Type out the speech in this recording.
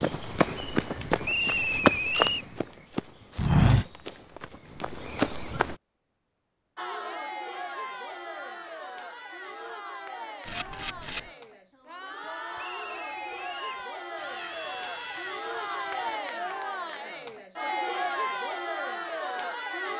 (no speech)